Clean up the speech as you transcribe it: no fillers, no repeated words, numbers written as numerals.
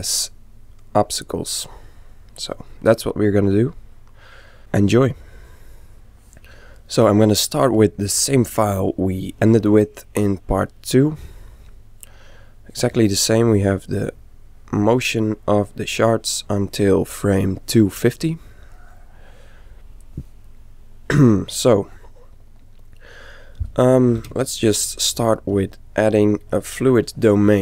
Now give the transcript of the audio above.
obstacles. So that's what we're gonna do. Enjoy. So I'm gonna start with the same file we ended with in part 2. Exactly the same. We have the motion of the shards until frame 250. So let's just start with adding a fluid domain